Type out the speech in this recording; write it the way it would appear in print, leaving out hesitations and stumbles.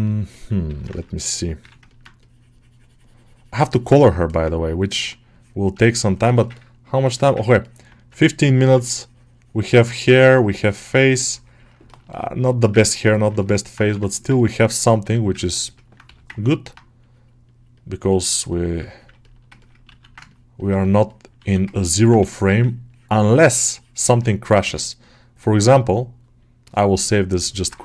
Let me see. I have to color her, by the way, which will take some time, but how much time? Okay, 15 minutes. We have hair, we have face. Not the best hair, not the best face, but still we have something which is good. Because we are not in a 0 frame unless something crashes. For example, I will save this just